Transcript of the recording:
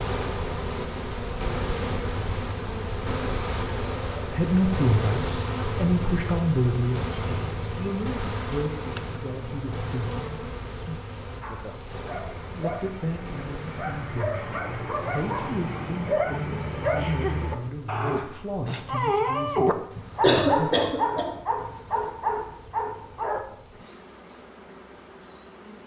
Hit no progress, and he pushed on bravely upstairs. The lift first got to the floor with the bed and bookshelf. Page Lucy immediately found a way to floss